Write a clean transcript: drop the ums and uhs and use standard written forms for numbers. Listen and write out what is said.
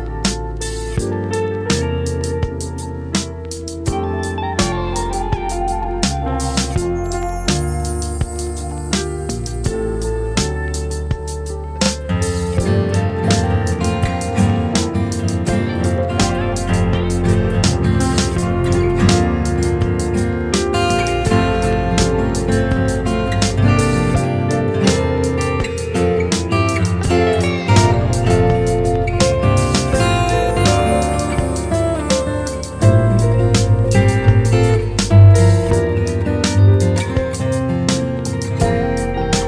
(no speech)